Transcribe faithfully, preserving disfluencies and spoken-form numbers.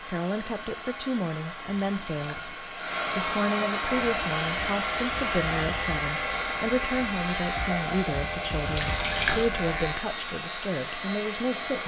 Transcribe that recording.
Carolyn kept it for two mornings, and then failed. This morning and the previous morning, Constance had been there at seven, and returned home without seeing either of the children, who were to have been touched or disturbed, and there was no soot